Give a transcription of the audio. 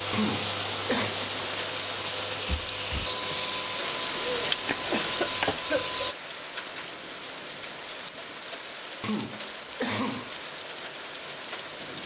(no speech)